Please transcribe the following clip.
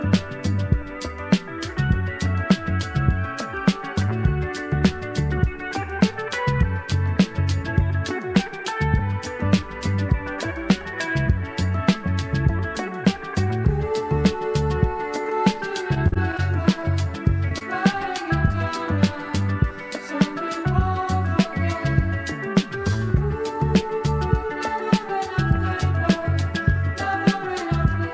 (no speech)